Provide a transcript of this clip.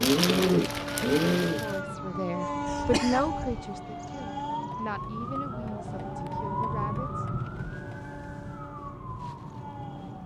Forests were there, but no creatures that killed. Not even a weasel to kill the rabbits.